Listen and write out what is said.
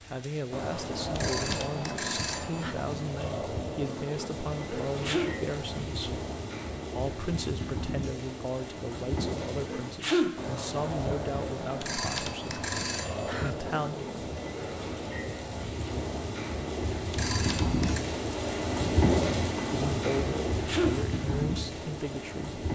Having at last assembled 116,000 men, he advanced upon the throne with the garrisons. All princes pretended regard to the rights of other princes, and some, no doubt, without hypocrisy. Natalia. Was emboldened by their ignorance and bigotry.